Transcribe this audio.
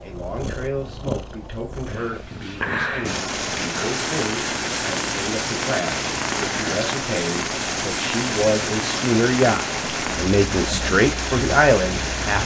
A long trail of smoke betokened her to be in space, and very soon, at the end of the crash, she ascertained that she was a schooner yacht, and making straight for the island half